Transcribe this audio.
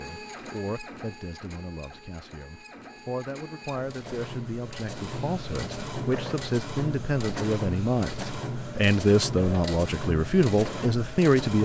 or that Desdemona loves Cassio, or that would require that there should be objective falsehoods which subsist independently of any minds. And this, though not logically refutable, is a theory to be